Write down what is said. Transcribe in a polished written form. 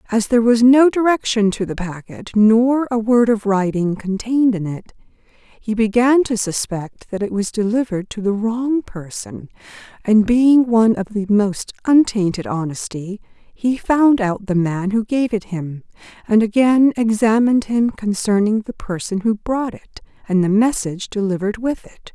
As there was no direction to the packet, nor a word of writing contained in it, he began to suspect that it was delivered to the wrong person, and being one of the most untainted honesty, he found out the man who gave it him, and again examined him concerning the person who brought it, and the message delivered with it.